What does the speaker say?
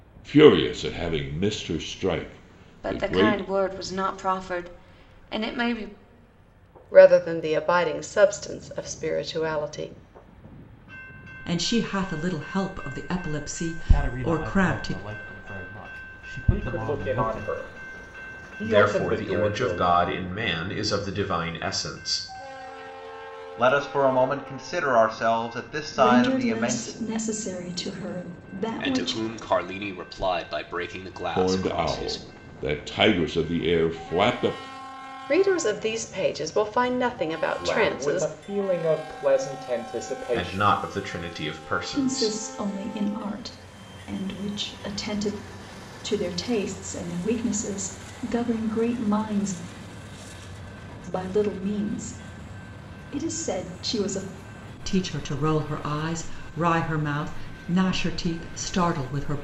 Furious at having missed her strike, but the kind word was not proffered, and it may be rather than the abiding substance of spirituality. And she hath a little help of the epilepsy or cramped. She could look in on her. Therefore the image of God in man is of the divine essence. Let us for a moment consider ourselves at this side of the immense necessary to her. And to whom Carlini replied by breaking the glass. Horned owl, that tigress of the air, flapped up. Readers of these pages will find nothing about trances, with a feeling of pleasant anticipation, and not of the Trinity of persons. Consists only in art, and which, attentive to their tastes and their weaknesses, govern great minds by little means. It is said she was a teach her to roll her eyes, wry her mouth, gnash her teeth, startle with her